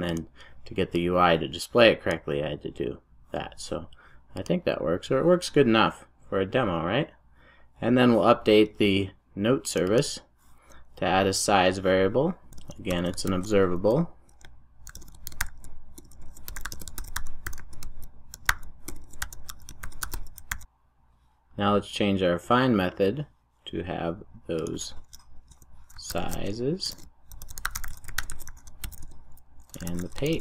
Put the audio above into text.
then to get the UI to display it correctly, I had to do that. So I think that works, or it works good enough for a demo, right? And then we'll update the note service to add a size variable. Again, it's an observable. Now let's change our find method to have those sizes and the page.